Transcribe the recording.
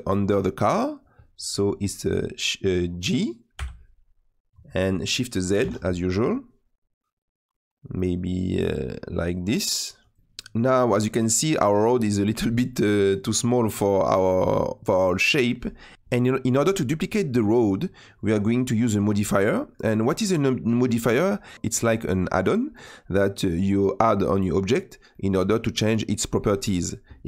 under the car. So it's G and Shift Z as usual. Maybe like this. Now, as you can see, our road is a little bit too small for our shape. And in order to duplicate the road, we are going to use a modifier. And what is a modifier? It's like an add-on that you add on your object in order to change its properties.